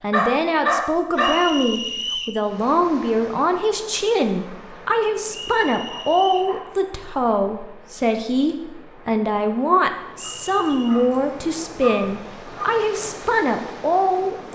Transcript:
And then out spoke a brownie with a long beard on his chin. "I have spun up all the tow," said he, "and I want some more to spin. I have spun up all